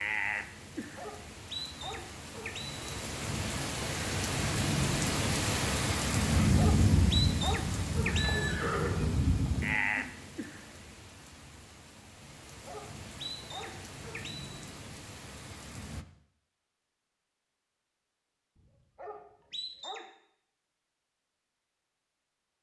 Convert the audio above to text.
(no speech)